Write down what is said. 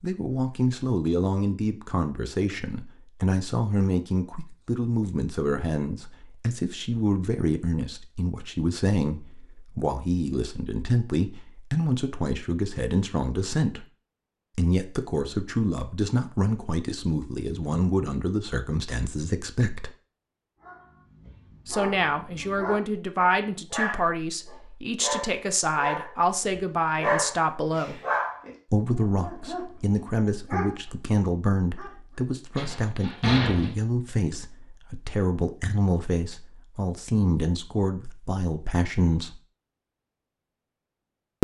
They were walking slowly along in deep conversation, and I saw her making quick little movements of her hands, as if she were very earnest in what she was saying, while he listened intently, and once or twice shook his head in strong dissent. And yet the course of true love does not run quite as smoothly as one would under the circumstances expect. So now, as you are going to divide into 2 parties, each to take a side, I'll say goodbye and stop below. Over the rocks, in the crevice of which the candle burned, there was thrust out an evil yellow face, a terrible animal face, all seamed and scored with vile passions.